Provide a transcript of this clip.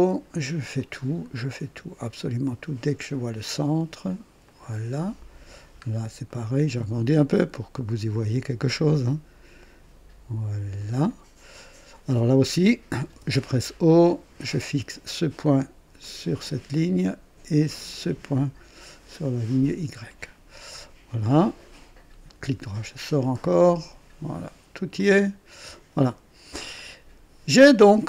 Je fais tout, absolument tout, dès que je vois le centre. Voilà. Là, c'est pareil, j'agrandis un peu pour que vous y voyez quelque chose. Hein. Voilà. Alors là aussi, je presse O, je fixe ce point sur cette ligne et ce point sur la ligne Y. Voilà. Clic droit, je sors encore. Voilà, tout y est. Voilà. J'ai donc